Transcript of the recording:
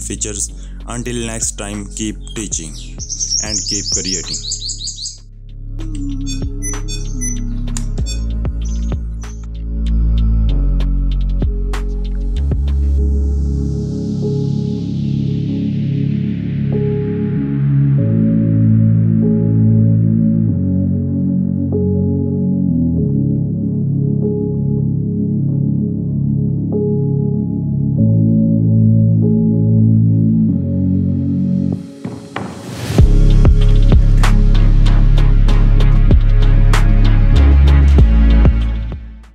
features. Until next time, keep teaching and keep creating.